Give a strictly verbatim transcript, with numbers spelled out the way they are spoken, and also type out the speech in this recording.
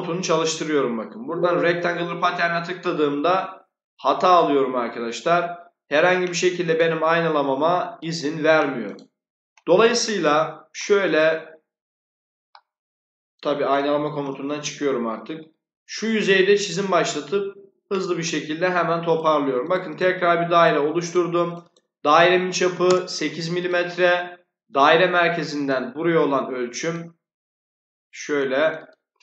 komutunu çalıştırıyorum bakın. Buradan rectangular pattern'e tıkladığımda hata alıyorum arkadaşlar. Herhangi bir şekilde benim aynalamama izin vermiyor. Dolayısıyla şöyle, tabi aynalama komutundan çıkıyorum artık. Şu yüzeyde çizim başlatıp hızlı bir şekilde hemen toparlıyorum. Bakın tekrar bir daire oluşturdum. Dairemin çapı sekiz milimetre. Daire merkezinden buraya olan ölçüm şöyle